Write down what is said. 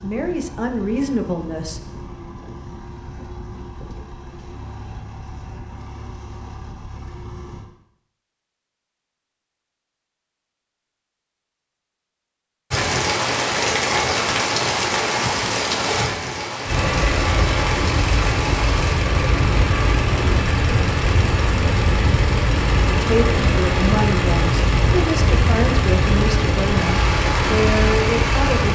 Mary's unreasonableness. Mr. Farnsworth and Mr. Burnham, where it probably